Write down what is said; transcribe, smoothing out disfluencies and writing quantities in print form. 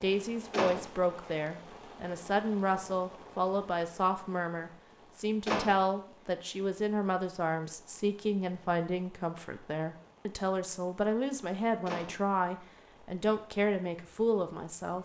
Daisy's voice broke there, and a sudden rustle, followed by a soft murmur, seemed to tell that she was in her mother's arms, seeking and finding comfort there. I tell her so, but I lose my head when I try, and don't care to make a fool of myself.